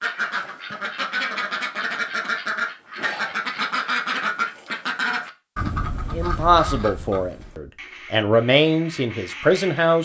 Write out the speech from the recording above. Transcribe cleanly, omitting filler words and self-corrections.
impossible for him, and remains in his prison house